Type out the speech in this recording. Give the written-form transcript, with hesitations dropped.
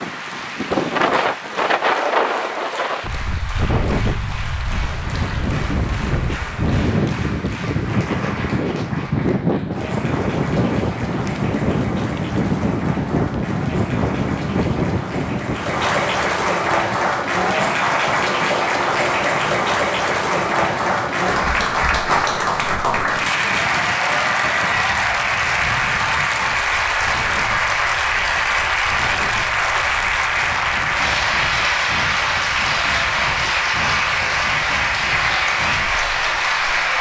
(no speech)